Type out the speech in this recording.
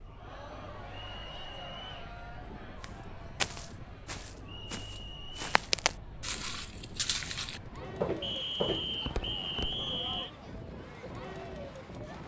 (no speech)